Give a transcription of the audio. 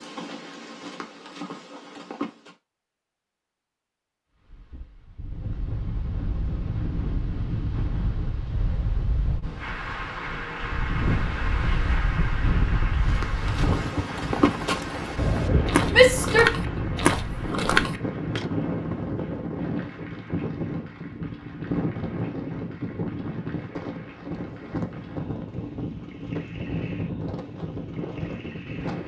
(no speech)